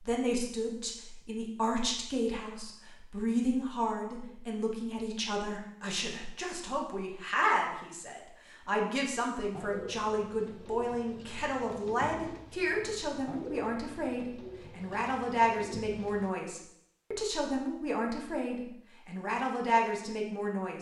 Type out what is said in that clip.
Then they stood in the arched gatehouse, breathing hard and looking at each other. "I should just hope we had," he said. "I'd give something for a jolly good boiling kettle of lead." "Here to show them we aren't afraid, and rattle the daggers to make more noise." "Here to show them we aren't afraid, and rattle the daggers to make more noise."